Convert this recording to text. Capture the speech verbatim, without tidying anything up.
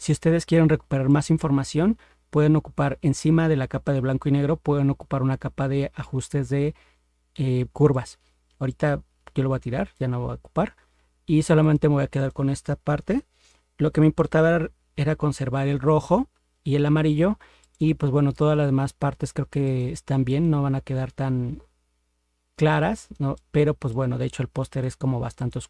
Si ustedes quieren recuperar más información, pueden ocupar encima de la capa de blanco y negro, pueden ocupar una capa de ajustes de eh, curvas. Ahorita yo lo voy a tirar, ya no lo voy a ocupar. Y solamente me voy a quedar con esta parte. Lo que me importaba era, era conservar el rojo y el amarillo. Y pues bueno, todas las demás partes creo que están bien, no van a quedar tan claras, ¿no? Pero pues bueno, de hecho el póster es como bastante oscuro.